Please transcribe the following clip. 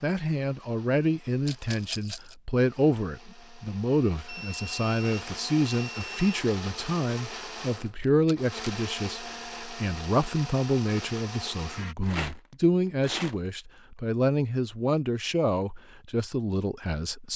that hand already in intention played over it, the motive as a sign of the season, a feature of the time, of the purely expeditious and rough-and-tumble nature of the social gloom, doing as she wished by letting his wonder show just a little as